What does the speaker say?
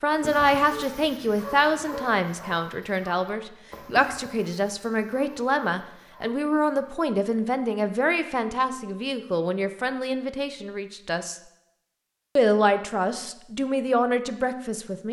Franz and I have to thank you 1,000 times, Count, returned Albert. You extricated us from a great dilemma, and we were on the point of inventing a very fantastic vehicle when your friendly invitation reached us. Will, I trust, do me the honor to breakfast with me?